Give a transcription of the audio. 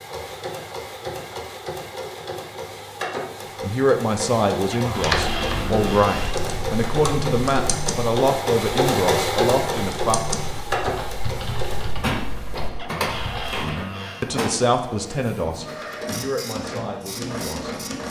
And here at my side was Imbros, all right, and according to the map, but aloft over Imbros, aloft in a buck. To the south was Tenedos, and here at my side was Imbros.